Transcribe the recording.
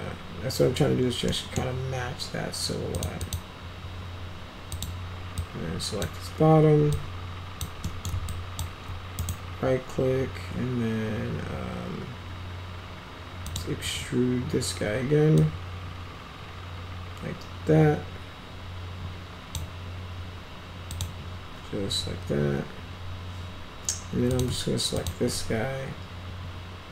That's what I'm trying to do, is just kind of match that silhouette. And select this bottom, right click, and then let's extrude this guy again, like that, just like that. And then I'm just going to select this guy